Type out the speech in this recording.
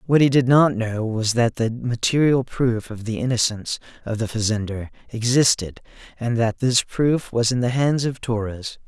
What he did not know was that the material proof of the innocence of the fazender existed, and that this proof was in the hands of Torres.